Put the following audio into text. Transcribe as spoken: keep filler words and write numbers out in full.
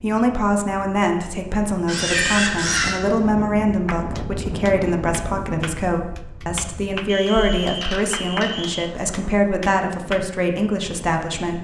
He only paused now and then to take pencil notes of its contents in a little memorandum book which he carried in the breast pocket of his coat. The inferiority of Parisian workmanship as compared with that of a first-rate English establishment